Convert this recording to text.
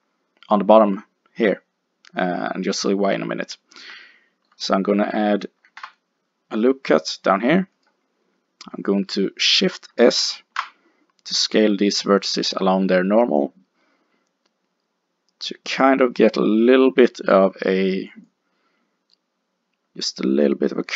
on the bottom here, and just see why in a minute. So I'm going to add a loop cut down here. I'm going to Shift S to scale these vertices along their normal to kind of get a little bit of a